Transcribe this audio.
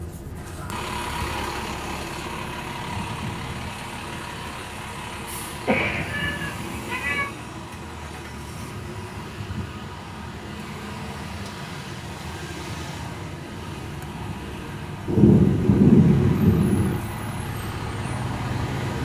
(no speech)